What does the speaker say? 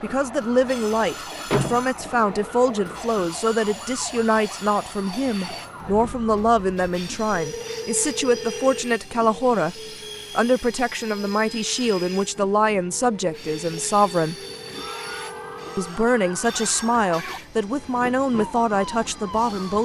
because that living light, which from its fount effulgent flows, so that it disunites not from him, nor from the love in them enshrined, is situate the fortunate Kalahora, under protection of the mighty shield in which the lion subject is and sovereign. Was burning such a smile, that with mine own methought I touched the bottom both